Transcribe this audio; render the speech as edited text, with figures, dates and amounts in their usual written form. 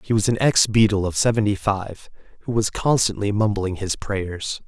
He was an ex-Beatle of 75, who was constantly mumbling his prayers.